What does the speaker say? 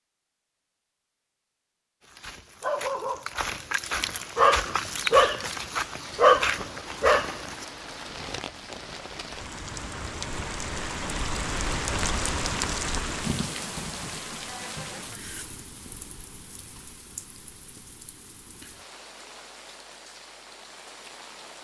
(no speech)